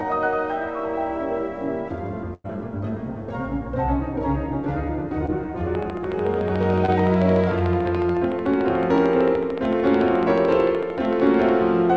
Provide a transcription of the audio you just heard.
(no speech)